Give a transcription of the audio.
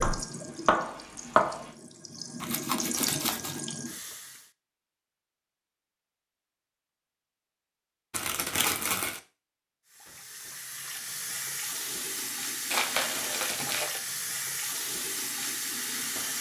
(no speech)